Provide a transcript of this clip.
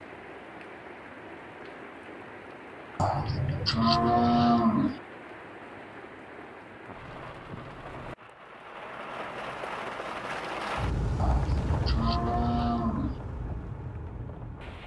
(no speech)